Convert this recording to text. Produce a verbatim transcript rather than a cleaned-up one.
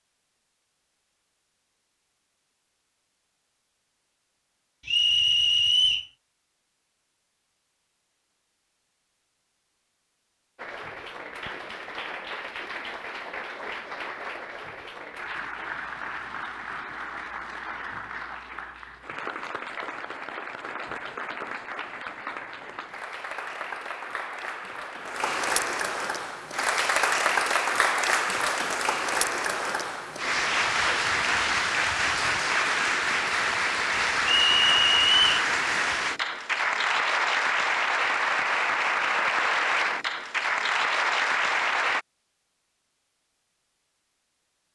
(no speech)